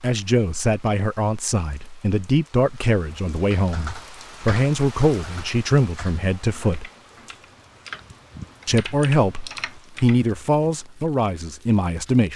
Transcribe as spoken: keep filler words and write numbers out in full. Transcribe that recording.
As Jo sat by her aunt's side in the deep dark carriage on the way home, her hands were cold and she trembled from head to foot. Chip or help, he neither falls nor rises in my estimation.